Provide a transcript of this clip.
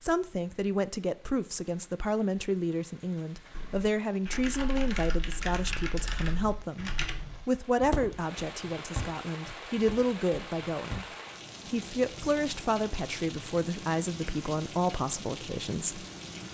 Some think that he went to get proofs against the parliamentary leaders in England of their having treasonably invited the Scottish people to come and help them. With whatever object he went to Scotland, he did little good by going. He flourished Father Petre before the eyes of the people on all possible occasions.